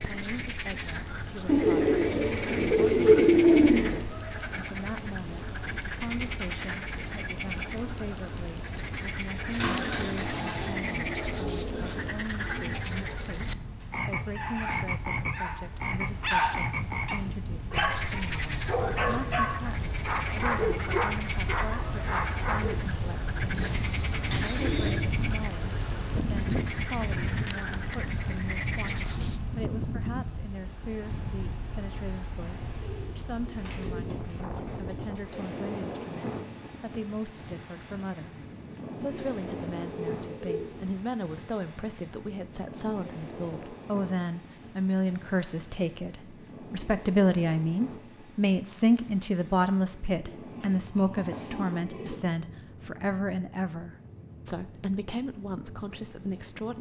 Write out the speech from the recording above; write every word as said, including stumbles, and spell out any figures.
My name is Edna. She replied. Before even looking at me. And from that moment the conversation had begun so favorably that nothing but tears and tenderness followed by the only mistake in her case by breaking the threads of the subject of the discussion and introducing the novel. Not content, otherwise I wouldn't have thought her of finer intellect than me. Although her brain was smaller, but then quality more important than mere quantity. But it was perhaps in their clear, sweet, penetrating voice, which sometimes reminded me of a tender toned wind instrument, that they most differed from others. So thrilling had the man's narrative been, and his manner was so impressive, that we had sat silent and absorbed. Oh, then, a million curses take it. Respectability, I mean. May it sink into the bottomless pit, and the smoke of its torment ascend for ever and ever. So, and became at once conscious of an extraordinary